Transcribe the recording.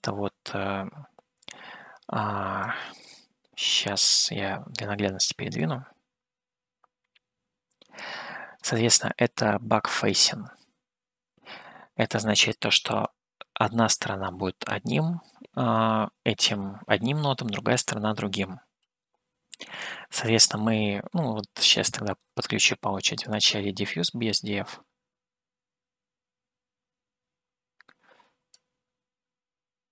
вот сейчас я для наглядности передвину. Соответственно, это bug-facing. Это означает то, что одна сторона будет одним нодом, другая сторона другим. Соответственно, мы, вот сейчас тогда подключу по очереди вначале diffuse BSDF.